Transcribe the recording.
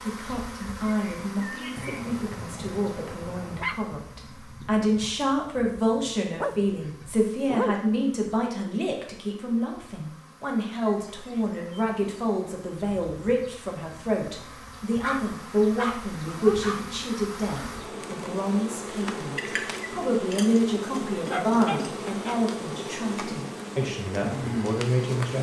He cocked an eye of mocking significance toward the purloined colt, and in sharp revulsion of feeling, Sophia had need to bite her lip to keep from laughing. One held torn and ragged folds of the veil ripped from her throat, the other the weapon with which she had cheated death, a bronze paper, probably a miniature copy of the Barney, an elephant trapped in. Is she now? What are we making